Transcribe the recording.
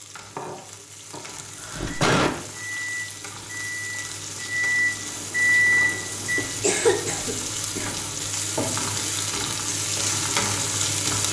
(no speech)